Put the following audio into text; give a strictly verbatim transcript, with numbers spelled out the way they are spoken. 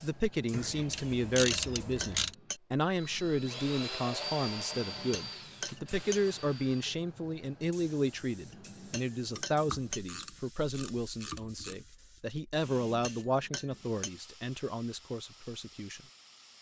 The picketing seems to me a very silly business, and I am sure it is doing the cause harm instead of good. But the picketers are being shamefully and illegally treated, and it is a thousand pities, for President Wilson's own sake, that he ever allowed the Washington authorities to enter on this course of persecution.